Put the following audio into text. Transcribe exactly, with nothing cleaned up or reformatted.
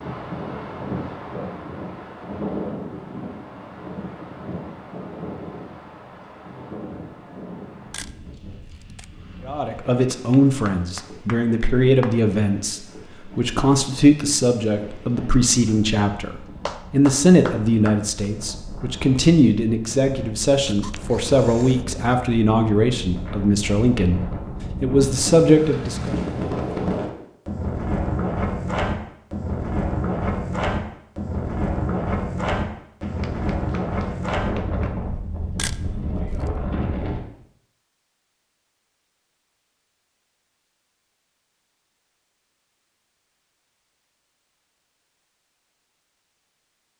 Of its own friends during the period of the events which constitute the subject of the preceding chapter. In the Senate of the United States, which continued in executive session for several weeks after the inauguration of Mister Lincoln, it was the subject of discussion.